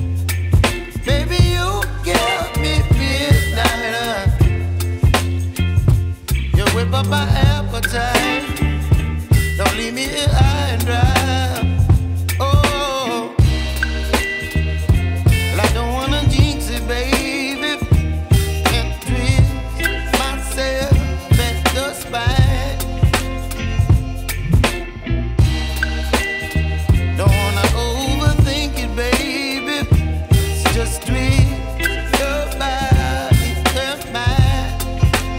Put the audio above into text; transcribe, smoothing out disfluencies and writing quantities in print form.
Baby, you give me midnight. You whip up my appetite. Don't leave me here high and dry. Oh, well, I don't wanna jinx it, baby. Can't twist myself at the spine. Don't wanna overthink it, baby. It's just twist your body and mine.